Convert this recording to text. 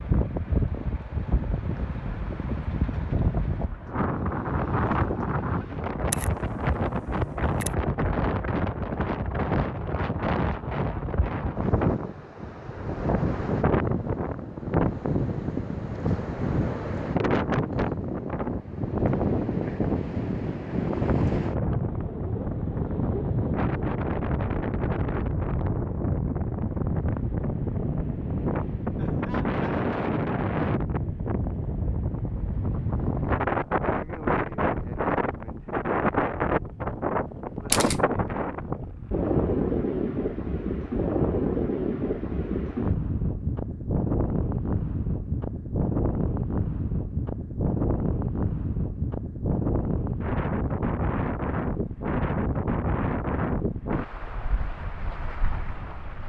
(no speech)